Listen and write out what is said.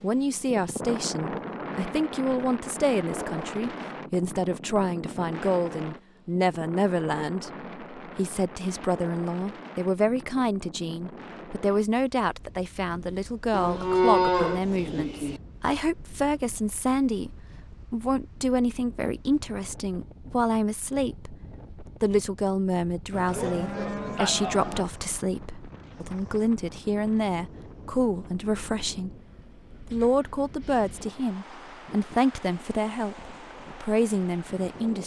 When you see our station, I think you will want to stay in this country, instead of trying to find gold in Never Never Land," he said to his brother-in-law. They were very kind to Jean, but there was no doubt that they found the little girl a clog upon their movements. "I hope Fergus and Sandy won't do anything very interesting while I'm asleep," the little girl murmured drowsily as she dropped off to sleep. And glinted here and there, cool and refreshing. The Lord called the birds to him and thanked them for their help, praising them for their industry.